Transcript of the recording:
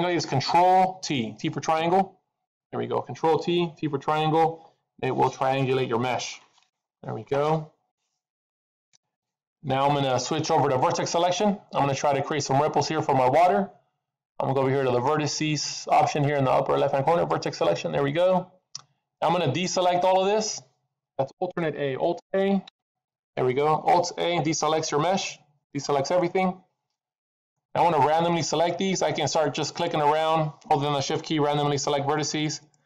I'm going to use Control T, T for triangle. There we go, Control T, T for triangle. It will triangulate your mesh. There we go. Now I'm going to switch over to vertex selection. I'm going to try to create some ripples here for my water. I'm going to go over here to the vertices option here in the upper left hand corner, vertex selection. There we go. Now I'm going to deselect all of this. That's alternate A, Alt A. There we go, Alt A deselects your mesh, deselects everything. I want to randomly select these. I can start just clicking around, holding the Shift key, randomly select vertices.